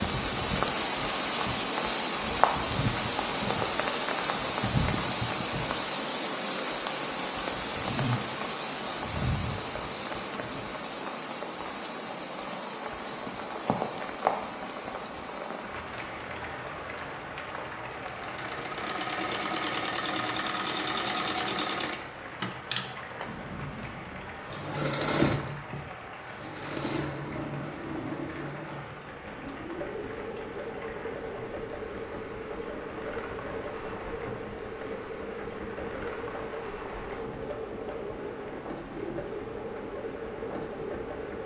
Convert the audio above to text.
(no speech)